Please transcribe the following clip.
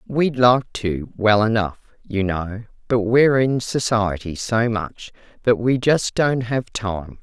We'd like to, well enough, you know, but we're in society so much that we just don't have time.